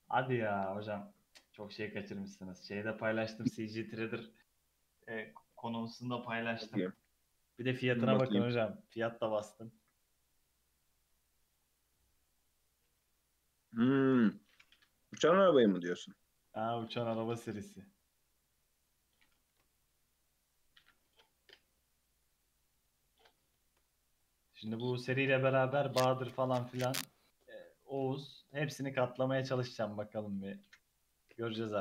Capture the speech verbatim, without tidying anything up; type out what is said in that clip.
Hadi ya hocam. Çok şey kaçırmışsınız. Şeyde paylaştım. C G Trader e, konusunda paylaştım. Bakayım. Bir de fiyatına bakın Bakayım. hocam. Fiyat da bastım. Hmm. Uçan arabayı mı diyorsun? Aa, uçan araba serisi. Şimdi bu seriyle beraber Bahadır falan filan, e, Oğuz hepsini katlamaya çalışacağım, bakalım bir. Göreceğiz abi.